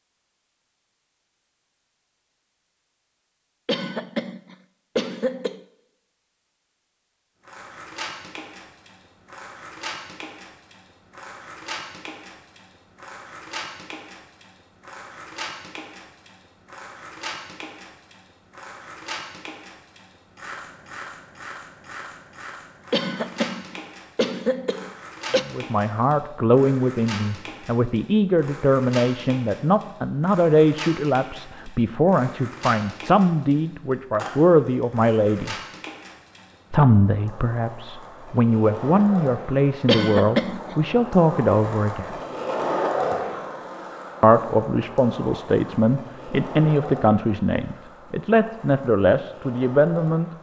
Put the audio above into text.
With my heart glowing within me, and with the eager determination that not another day should elapse before I should find some deed which was worthy of my lady. Some day, perhaps, when you have won your place in the world, we shall talk it over again. Part of responsible statesmen in any of the countries named. It led, nevertheless, to the abandonment